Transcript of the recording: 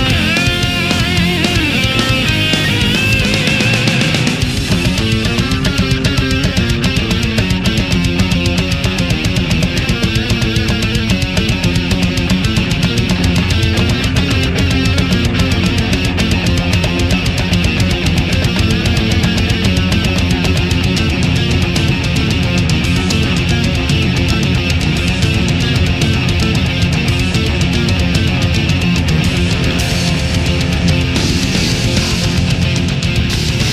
(no speech)